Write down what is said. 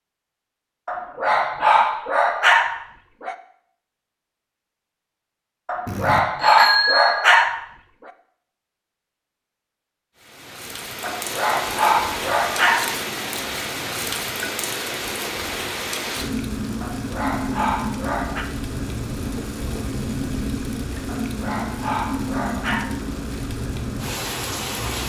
(no speech)